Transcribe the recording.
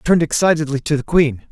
turned excitedly to the queen.